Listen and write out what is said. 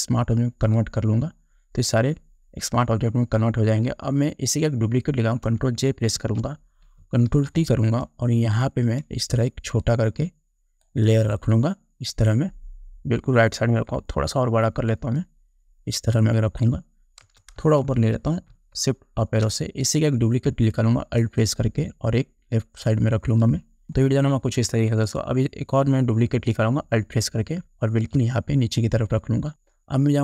Smart object में convert कर लूँगा तो ये सारे एक स्मार्ट ऑब्जेक्ट में कन्वर्ट हो जाएंगे। अब मैं इसी का एक डुप्लीकेट लगाऊँ, कंट्रोल J प्रेस करूँगा, कंट्रोल T करूँगा और यहाँ पे मैं इस तरह एक छोटा करके लेयर रख लूँगा। इस तरह मैं बिल्कुल राइट साइड में रखूँगा, थोड़ा सा और बड़ा कर लेता हूँ मैं, इस तरह मैं अगर रखूँगा, थोड़ा ऊपर ले लेता हूँ शिफ्ट अप एरो से। इसी का एक डुप्लीकेट निकालूंगा अल्ट प्रेस करके और एक लेफ्ट साइड में रख लूँगा मैं। तो वीडियो में कुछ इस तरीके से दोस्तों। अभी एक और मैं डुप्लीकेट निकालूंगा अल्ट प्रेस करके और बिल्कुल यहाँ पे नीचे की तरफ रख लूँगा। अब मैं